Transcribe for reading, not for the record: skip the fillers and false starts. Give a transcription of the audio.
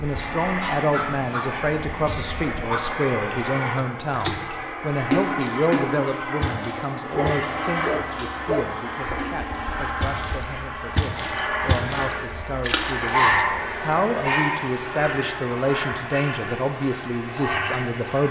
When a strong adult man is afraid to cross a street or a square of his own hometown, when a healthy, well-developed woman becomes almost senseless with fear because a cat has brushed the hem of her dress or a mouse has scurried through the room, how are we to establish the relation to danger that obviously exists under the phobia?